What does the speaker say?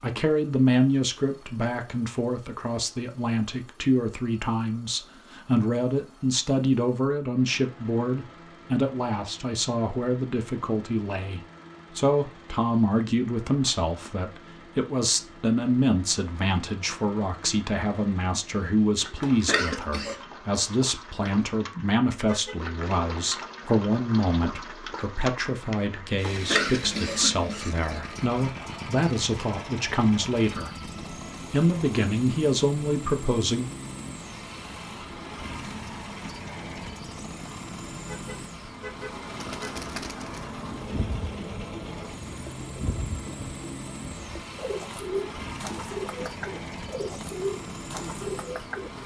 I carried the manuscript back and forth across the Atlantic 2 or 3 times, and read it and studied over it on shipboard, and at last I saw where the difficulty lay. So Tom argued with himself that it was an immense advantage for Roxy to have a master who was pleased with her, as this planter manifestly was. For one moment, her petrified gaze fixed itself there. No, that is a thought which comes later. In the beginning, he is only proposing